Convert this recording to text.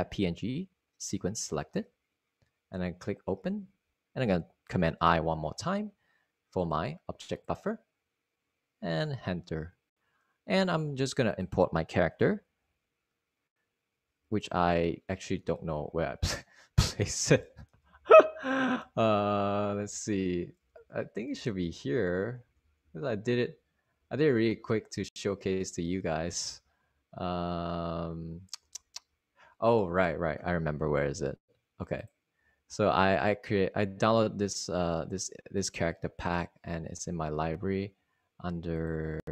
PNG sequence selected, and then click open, and I'm going to Command I one more time for my object buffer, and enter. And I'm just going to import my character, which I actually don't know where I place it. Let's see. I think it should be here, because I did it really quick to showcase to you guys. Oh, right. I remember. Where is it? Okay. So I download this character pack, and it's in my library under